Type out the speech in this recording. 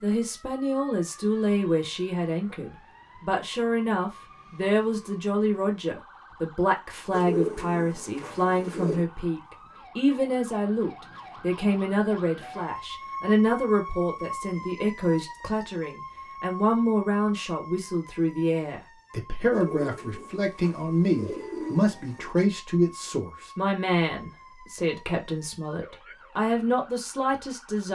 The Hispaniola still lay where she had anchored, but sure enough, there was the Jolly Roger, the black flag of piracy flying from her peak. Even as I looked, there came another red flash, and another report that sent the echoes clattering, and one more round shot whistled through the air. A paragraph reflecting on me must be traced to its source. My man, said Captain Smollett, I have not the slightest desire